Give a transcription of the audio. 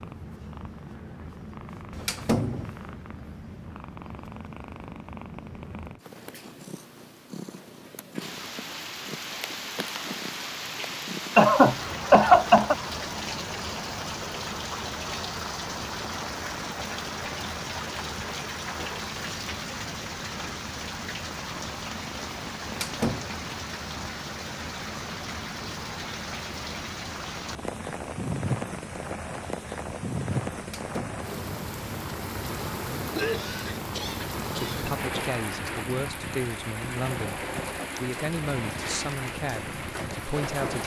Coupledge Gaze is the worst fieldsman in London. We at any moment to summon a cab to point out a